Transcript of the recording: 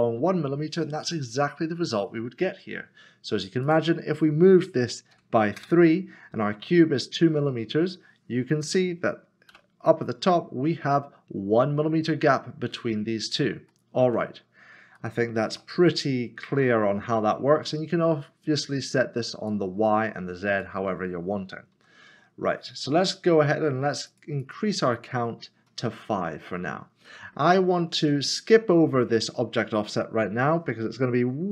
along 1 millimeter, and that's exactly the result we would get here. So as you can imagine, if we moved this by 3 and our cube is 2 millimeters, you can see that up at the top we have 1 millimeter gap between these two. Alright, I think that's pretty clear on how that works, and you can obviously set this on the Y and the Z however you're wanting. Right, so let's go ahead and let's increase our count to 5 for now. I want to skip over this object offset right now because it's going to be